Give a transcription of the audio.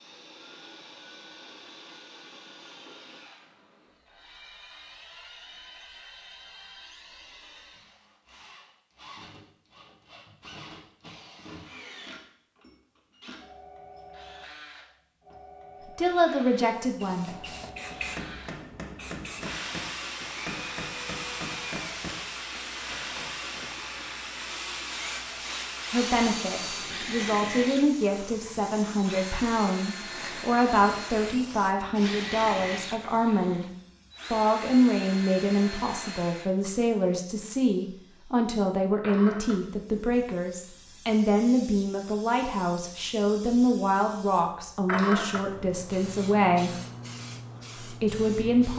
Dilla the Rejected One. Her benefit resulted in a gift of £700, or about $3,500 of our money. Fog and rain made it impossible for the sailors to see until they were in the teeth of the breakers, and then the beam of the lighthouse showed them the wild rocks only a short distance away. It would be impossible